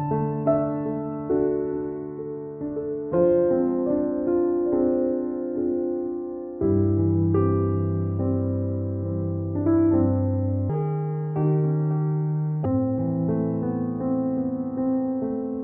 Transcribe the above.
(no speech)